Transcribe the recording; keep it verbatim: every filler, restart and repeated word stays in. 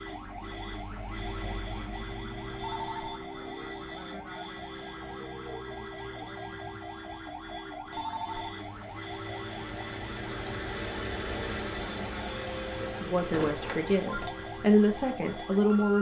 What there was to forgive, and in the second, a little more